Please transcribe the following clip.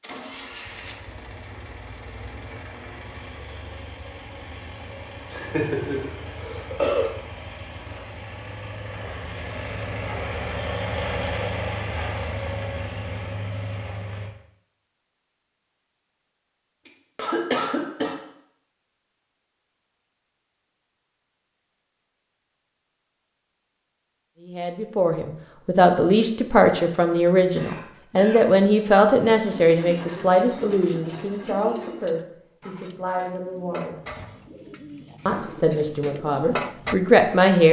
He had before him, without the least departure from the original, and that when he felt it necessary to make the slightest allusion to King Charles I, he should fly a little more. "Said Mr. Micawber, regret my hair